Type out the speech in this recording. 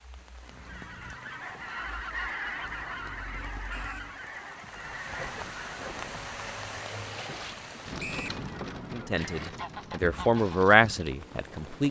contented, and their former voracity had completely